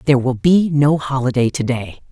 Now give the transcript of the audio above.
There will be no holiday today.